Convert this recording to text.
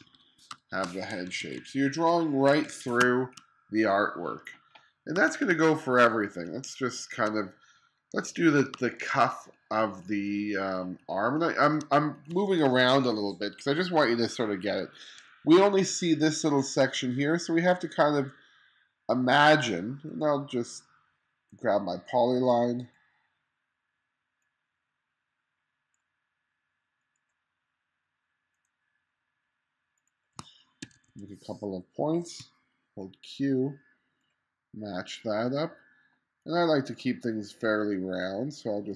have the head shape. So you're drawing right through the artwork. And that's going to go for everything. Let's just kind of, let's do the cuff of the arm. And I'm moving around a little bit because I just want you to sort of get it. We only see this little section here, so we have to kind of imagine, and I'll just grab my polyline. Make a couple of points, hold Q, match that up. And I like to keep things fairly round, so I'll just